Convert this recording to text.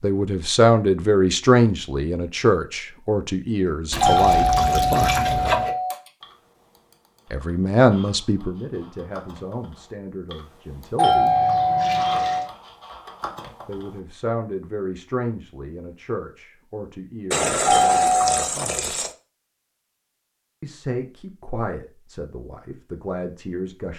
They would have sounded very strangely in a church, or to ears polite and refined. Every man must be permitted to have his own standard of gentility. They would have sounded very strangely in a church, or to ears polite and refined. "Please say, keep quiet," said the wife, the glad tears gushing